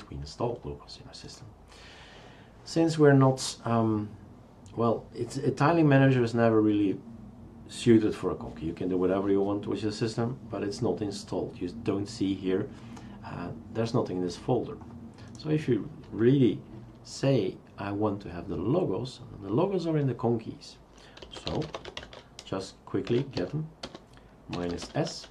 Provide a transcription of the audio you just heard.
we installed locals in our system. Since we're not, well, a tiling manager is never really suited for a Conky. You can do whatever you want with your system, but it's not installed. You don't see here, there's nothing in this folder. So if you really say, I want to have the logos are in the Conkeys. So just quickly get them, -S,